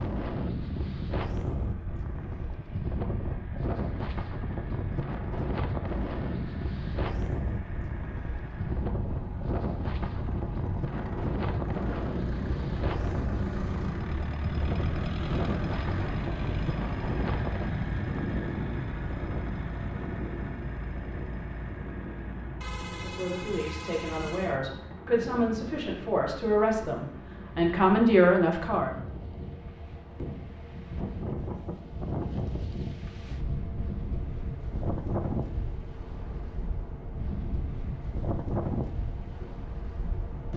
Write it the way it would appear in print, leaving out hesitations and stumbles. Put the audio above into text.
Were the police taken unawares, could summon sufficient force to arrest them and commandeer enough car.